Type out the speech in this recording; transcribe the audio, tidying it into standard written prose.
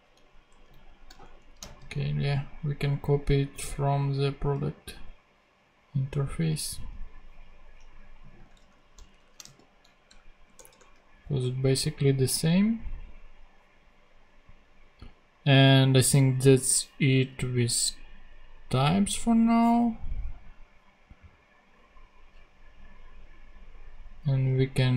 Okay, yeah, we can copy it from the product interface. Was it basically the same? And I think that's it with types for now. And we can